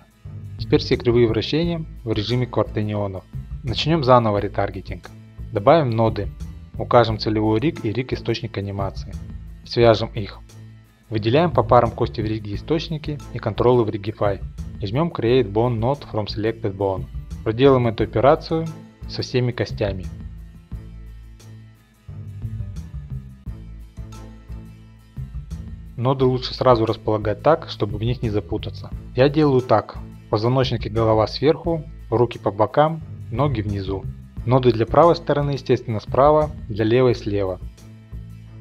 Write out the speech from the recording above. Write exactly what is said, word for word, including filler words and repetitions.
Теперь все кривые вращения в режиме квартенионов. Начнем заново ретаргетинг. Добавим ноды. Укажем целевой риг и риг источник анимации. Свяжем их. Выделяем по парам кости в риге источники и контролы в Rigify. И жмем Create Bone Node from Selected Bone. Проделаем эту операцию со всеми костями. Ноды лучше сразу располагать так, чтобы в них не запутаться. Я делаю так. Позвоночник и голова сверху, руки по бокам, ноги внизу. Ноды для правой стороны, естественно, справа, для левой слева.